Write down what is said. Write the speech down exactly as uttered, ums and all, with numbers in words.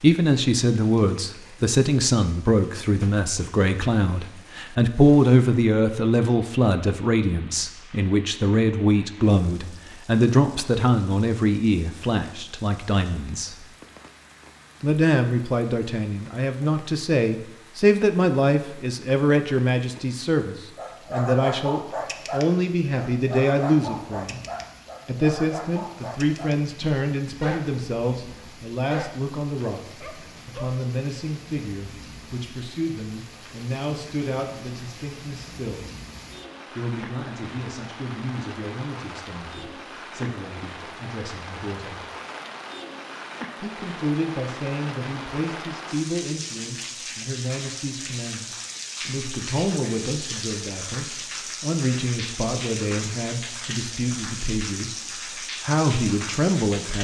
Even as she said the words, the setting sun broke through the mass of grey cloud, and poured over the earth a level flood of radiance, in which the red wheat glowed, and the drops that hung on every ear flashed like diamonds. "Madame," replied D'Artagnan, "I have naught to say, save that my life is ever at your Majesty's service, and that I shall only be happy the day I lose it for you." At this instant the three friends turned, in spite of themselves, a last look on the rock, upon the menacing figure which pursued them, and now stood out with distinctness still. "You will be glad to hear such good news of your relatives, Dorothy," said the lady, addressing her daughter. He concluded by saying that he placed his feeble influence in her Majesty's command. "Mousqueton were with us," observed Athos, on reaching the spot where they had had to dispute with the pages. "How he would tremble at